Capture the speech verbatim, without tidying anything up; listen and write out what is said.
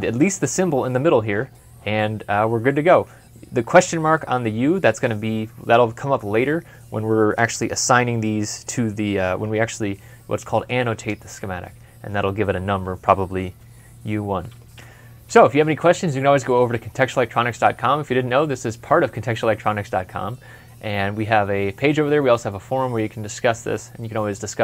at least the symbol in the middle here, and uh, we're good to go. The question mark on the U, that's going to be, that'll come up later when we're actually assigning these to the, uh, when we actually, what's called annotate the schematic, and that'll give it a number, probably U one. So if you have any questions, you can always go over to contextual electronics dot com. If you didn't know, this is part of contextual electronics dot com, and we have a page over there. We also have a forum where you can discuss this, and you can always discuss